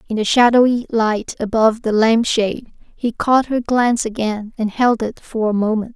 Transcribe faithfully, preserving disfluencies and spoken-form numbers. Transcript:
In the shadowy light above the lampshade, he caught her glance again and held it for a moment.